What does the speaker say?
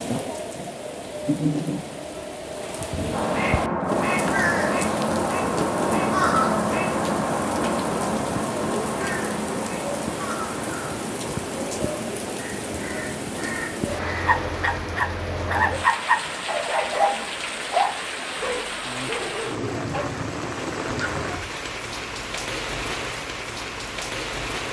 (no speech)